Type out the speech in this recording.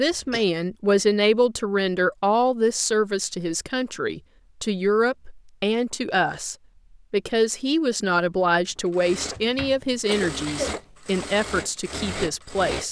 This man was enabled to render all this service to his country, to Europe, and to us, because he was not obliged to waste any of his energies in efforts to keep his place.